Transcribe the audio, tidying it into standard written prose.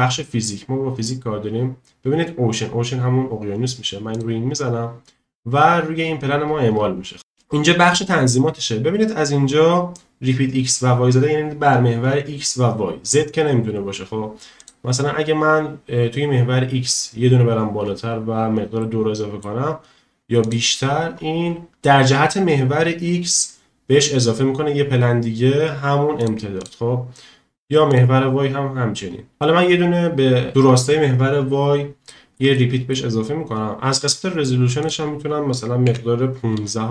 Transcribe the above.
بخش فیزیک، ما با فیزیک کار داریم. ببینید اوشن همون اقیانوس میشه. من روی این میزنم و روی این پلن ما اعمال میشه. اینجا بخش تنظیماتشه. ببینید از اینجا ریپیت x و y زده، یعنی بر محور x و y. z که نمیتونه باشه. خب مثلا اگه من توی محور x یه دونه برم بالاتر و مقدار 2 رو اضافه کنم یا بیشتر، این در جهت محور x بهش اضافه میکنه یه پلن دیگه همون امتداد. خب یا محور y هم همچنین. حالا من یه دونه به دو راستای محور y یه ریپیت بهش اضافه میکنم. از قسمت رزولوشنش هم میتونم مثلا مقدار 15